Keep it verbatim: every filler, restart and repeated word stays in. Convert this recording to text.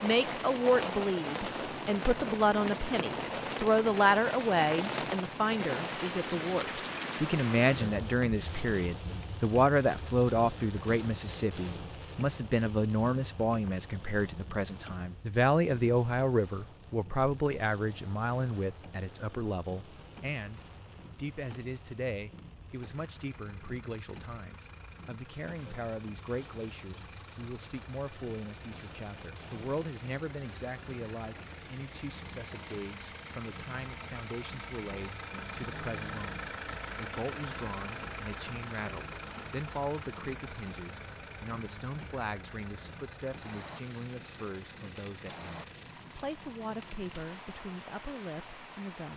Make a wart bleed, and put the blood on a penny. Throw the latter away, and the finder will get the wart. We can imagine that during this period, the water that flowed off through the great Mississippi must have been of enormous volume as compared to the present time. The valley of the Ohio River will probably average a mile in width at its upper level, and, deep as it is today, it was much deeper in pre-glacial times. Of the carrying power of these great glaciers, we will speak more fully in a future chapter. The world has never been exactly alike any two successive days from the time its foundations were laid to the present moment. A bolt was drawn and a chain rattled. Then followed the creak of hinges, and on the stone flags rang the footsteps and the jingling of spurs of those that knelt. Place a wad of paper between the upper lip and the gun.